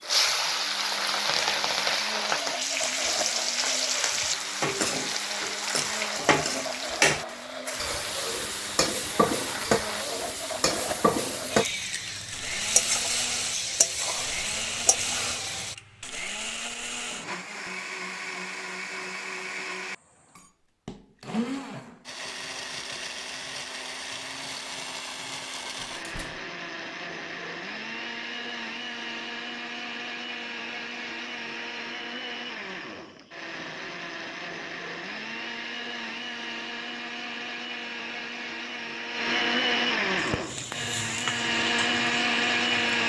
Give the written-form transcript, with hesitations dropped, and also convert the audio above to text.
(no speech)